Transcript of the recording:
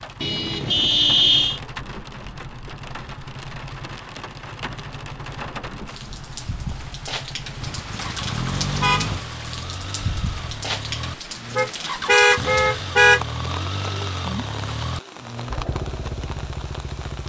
(no speech)